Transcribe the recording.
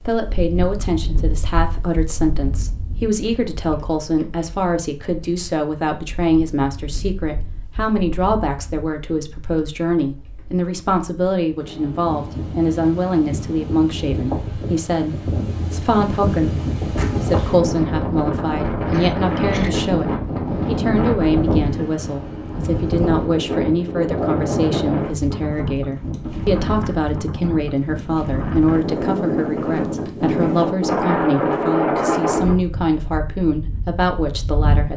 Philip paid no attention to this half-uttered sentence. He was eager to tell Coulson, as far as he could do so without betraying his master's secret, how many drawbacks there were to his proposed journey, and the responsibility which it involved, and his unwillingness to leave Monkshaven. He said, "Svan Toggen," said Coulson, half mollified, and yet not caring to show it. He turned away and began to whistle, as if he did not wish for any further conversation with his interrogator. He had talked about it to Kinraid and her father, in order to cover her regret that her lovers accompanied her father to see some new kind of harpoon, about which the latter had